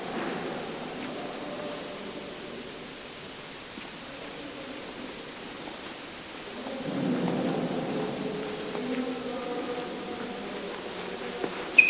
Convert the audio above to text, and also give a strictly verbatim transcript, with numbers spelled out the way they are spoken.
(no speech)